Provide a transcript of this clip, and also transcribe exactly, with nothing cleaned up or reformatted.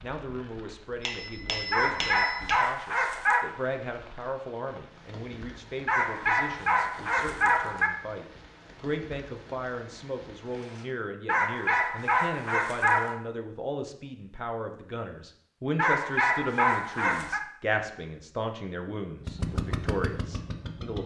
Now the rumor was spreading that he had warned Rosecrans to be cautious, that Bragg had a powerful army, and when he reached favorable positions, would certainly turn and fight. A great bank of fire and smoke was rolling nearer and yet nearer, and the cannon were fighting one another with all the speed and power of the gunners. Winchesters stood among the trees, gasping and staunching their wounds, were victorious.